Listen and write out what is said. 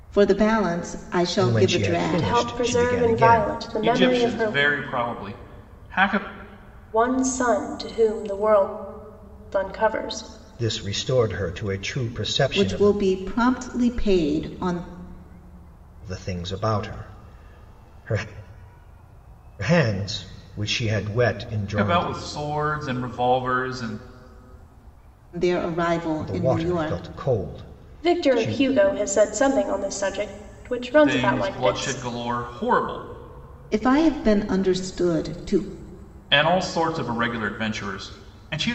For the balance, I shall give a draft. To help preserve inviolate the memory of her... very probably. One son to whom the world uncovers. This restored her to a true perception which will be promptly paid on the things about her. Her hands, which she had wet in drawing. About with swords and revolvers and... Their arrival in New York. Felt cold. Victor Hugo has said something on this subject, which runs about like bloodshed this. Galore, horrible. If I have been understood to... And all sorts of irregular adventurers. And she